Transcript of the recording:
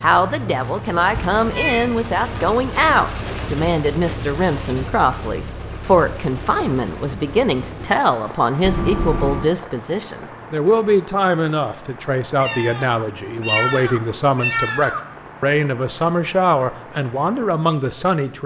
"How the devil can I come in without going out?" demanded Mr. Remsen crossly, for confinement was beginning to tell upon his equable disposition. "There will be time enough to trace out the analogy while waiting the summons to breakfast, rain of a summer shower, and wander among the sunny trees.